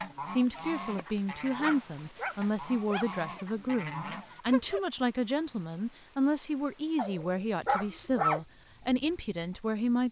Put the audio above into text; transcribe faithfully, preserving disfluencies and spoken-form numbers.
seemed fearful of being too handsome unless he wore the dress of a groom, and too much like a gentleman unless he were easy where he ought to be civil, and impudent where he might